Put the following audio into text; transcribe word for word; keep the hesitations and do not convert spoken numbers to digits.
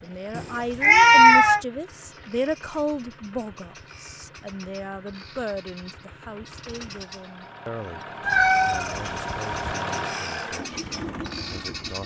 They are idle and mischievous. They are called boggarts, and they are a burden to the house they live in. Early.